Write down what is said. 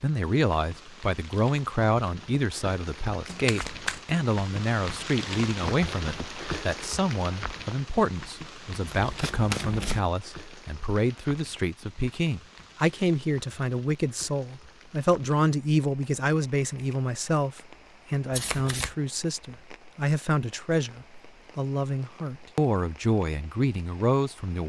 Then they realized, by the growing crowd on either side of the palace gate and along the narrow street leading away from it, that someone of importance was about to come from the palace and parade through the streets of Peking. I came here to find a wicked soul. I felt drawn to evil because I was base and evil myself, and I've found a true sister. I have found a treasure, a loving heart. A roar of joy and greeting arose from the